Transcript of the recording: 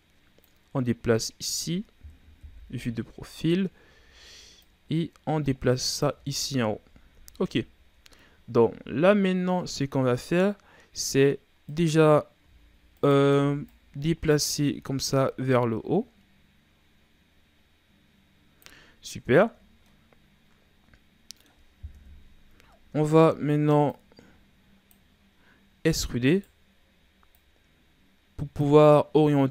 On déplace ici, vue de profil, et on déplace ça ici en haut. Ok. Donc là maintenant, ce qu'on va faire, c'est déjà déplacer comme ça vers le haut. Super. On va maintenant extruder pour pouvoir orienter